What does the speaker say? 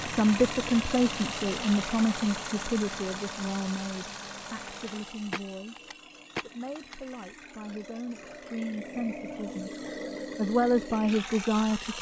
some bitter complacency in the promising stupidity of this well-made, active-looking boy, but made polite by his own extreme sensitiveness, as well as by his desire to